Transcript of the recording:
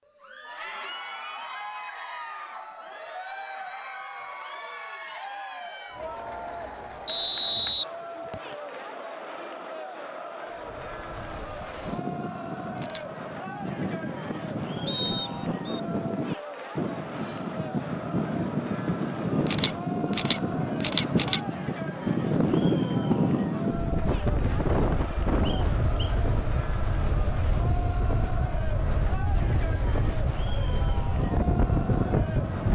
(no speech)